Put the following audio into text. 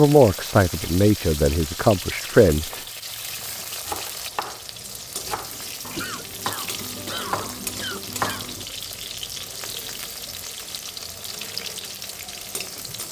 of a more excitable nature than his accomplished friend.